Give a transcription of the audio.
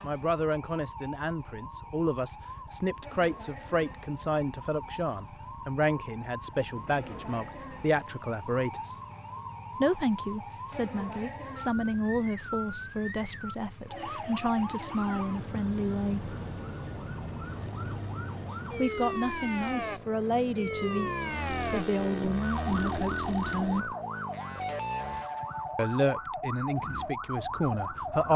My brother and Coniston and Prince, all of us, snipped crates of freight consigned to Ferrok-Shahn, and Rankin had special baggage marked theatrical apparatus. "No thank you," said Maggie, summoning all her force for a desperate effort and trying to smile in a friendly way. "We've got nothing nice for a lady to eat," said the old woman in her coaxing tone. She lurked in an inconspicuous corner, her